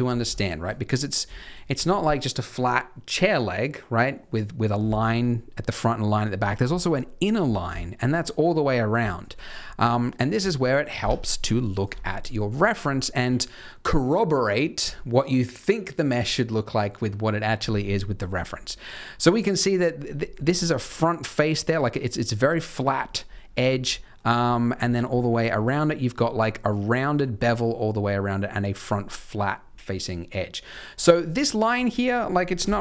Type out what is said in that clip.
understand, right? Because it's not like just a flat chair leg, right? With a line at the front and a line at the back. There's also an inner line, and that's all the way around. And this is where it helps to look at your reference and corroborate what you think the mesh should look like with what it actually is with the reference. So we can see that this is a front face there, like it's a very flat edge. And then all the way around it, you've got like a rounded bevel all the way around it and a front flat facing edge. So this line here, like it's not